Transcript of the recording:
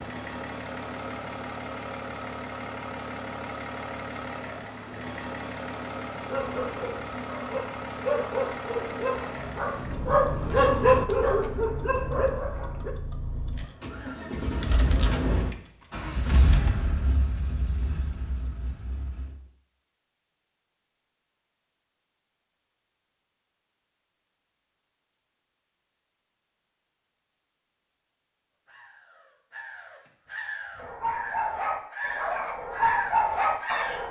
(no speech)